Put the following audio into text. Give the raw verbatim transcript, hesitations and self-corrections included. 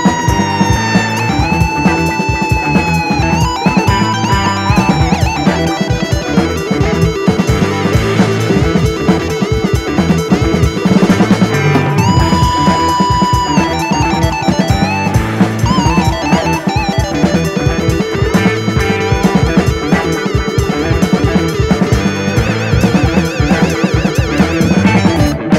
(no speech)